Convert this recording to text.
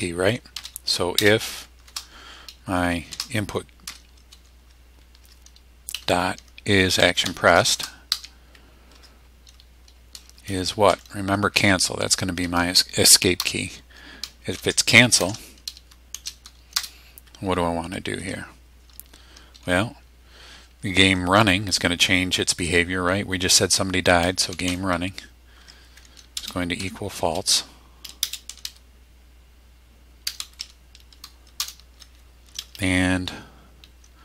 right? So if my input dot is action pressed is what? Remember cancel. That's going to be my escape key. If it's cancel, what do I want to do here? Well, the game running is going to change its behavior, right? We just said somebody died, so game running is going to equal false. And